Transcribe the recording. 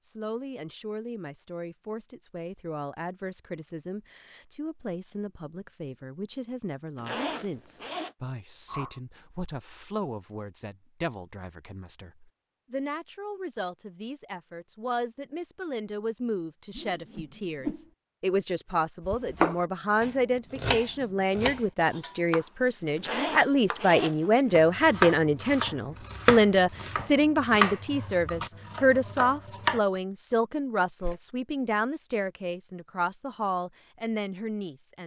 Slowly and surely, my story forced its way through all adverse criticism to a place in the public favor which it has never lost since. By Satan, what a flow of words that devil driver can muster. The natural result of these efforts was that Miss Belinda was moved to shed a few tears. It was just possible that de Morbihan's identification of Lanyard with that mysterious personage, at least by innuendo, had been unintentional. Belinda, sitting behind the tea service, heard a soft, flowing, silken rustle sweeping down the staircase and across the hall, and then her niece entered.